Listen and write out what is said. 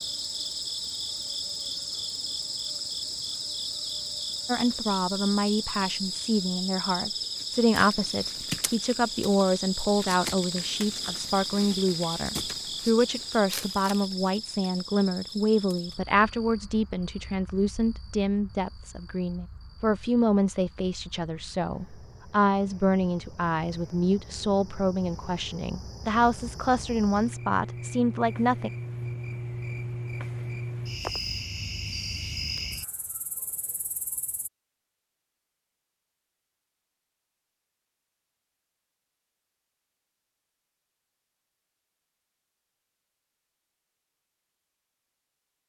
And throb of a mighty passion seething in their hearts. Sitting opposite, he took up the oars and pulled out over the sheet of sparkling blue water, through which at first the bottom of white sand glimmered wavily, but afterwards deepened to translucent, dim depths of green. For a few moments they faced each other so, eyes burning into eyes with mute soul-probing and questioning. The houses clustered in one spot seemed like nothing.